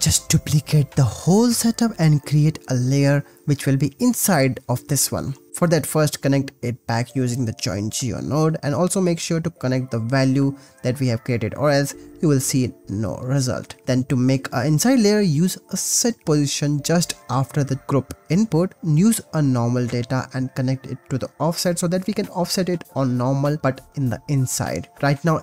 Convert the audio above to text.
just duplicate the whole setup and create a layer which will be inside of this one. For that, first connect it back using the join geo node, and also make sure to connect the value that we have created, or else you will see no result. Then to make an inside layer, use a set position just after the group input. Use a normal data and connect it to the offset so that we can offset it on normal but in the inside. Right now